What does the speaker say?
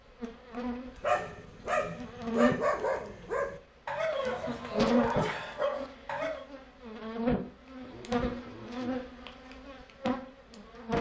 (no speech)